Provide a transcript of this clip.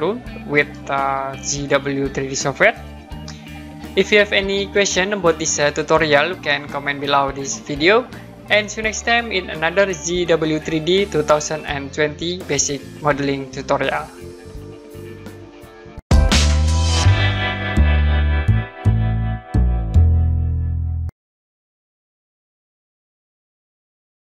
with GW3D software. If you have any question about this tutorial, you can comment below this video, and see you next time in another GW3D 2020 basic modeling tutorial.